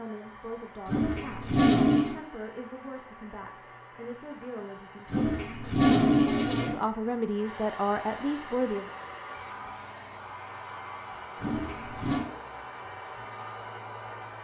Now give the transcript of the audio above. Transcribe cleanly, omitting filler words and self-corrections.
means both a dog and a cat. Distemper is the worst you can bat, and is so virulent and contagious. To offer remedies that are at least worthy of